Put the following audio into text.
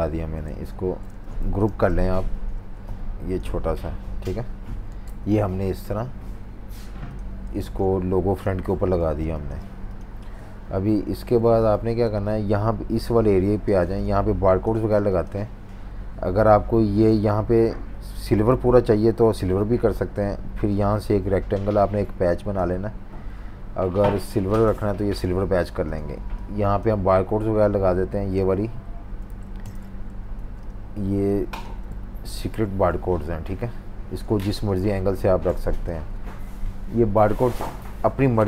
दिया मैंने, इसको ग्रुप कर लें आप, ये छोटा सा, ठीक है। ये हमने इस तरह इसको लोगो फ्रंट के ऊपर लगा दिया हमने। अभी इसके बाद आपने क्या करना है, यहाँ पे इस वाले एरिया पे आ जाएं, यहाँ पे बारकोड्स वगैरह लगाते हैं। अगर आपको ये यहाँ पे सिल्वर पूरा चाहिए तो सिल्वर भी कर सकते हैं। फिर यहाँ से एक रेक्टेंगल आपने एक पैच बना लेना। अगर सिल्वर रखना है तो ये सिल्वर पैच कर लेंगे। यहाँ पे हम बारकोड्स वगैरह लगा देते हैं। ये वाली ये सीक्रेट बारकोड्स हैं, ठीक है। इसको जिस मर्ज़ी एंगल से आप रख सकते हैं। ये बारकोड्स अपनी मर्ज़ी